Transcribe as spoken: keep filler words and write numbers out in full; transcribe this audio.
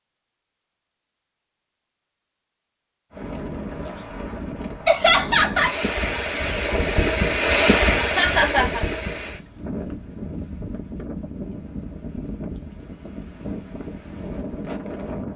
(no speech)